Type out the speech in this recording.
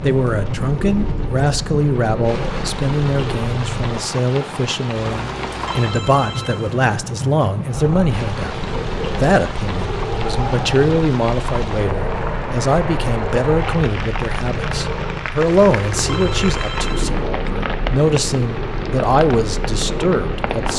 They were a drunken, rascally rabble spending their gains from the sale of fish and oil in a debauch that would last as long as their money held out. That opinion was materially modified later as I became better acquainted with their habits. Her alone and see what she's up to some longer, noticing that I was disturbed at the